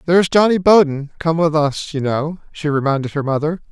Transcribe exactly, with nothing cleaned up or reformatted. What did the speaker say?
"There's Johnny Bowden come with us, you know," she reminded her mother.